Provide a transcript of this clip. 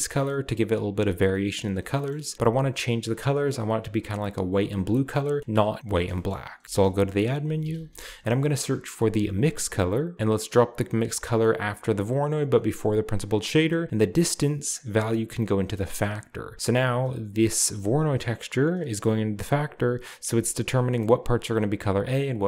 color to give it a little bit of variation in the colors, but I want to change the colors. I want it to be kind of like a white and blue color, not white and black. So I'll go to the add menu and I'm going to search for the mix color, and let's drop the mix color after the Voronoi but before the principled shader, and the distance value can go into the factor. So now this Voronoi texture is going into the factor, so it's determining what parts are going to be color A and what